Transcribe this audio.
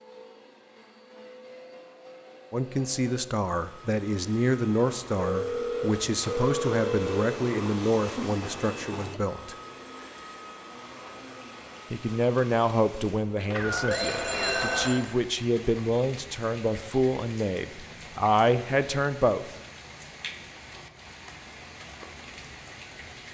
one can see the star that is near the north star, which is supposed to have been directly in the north when the structure was built. He could never now hope to win the hand of Cynthia, to achieve which he had been willing to turn both fool and knave. I had turned both.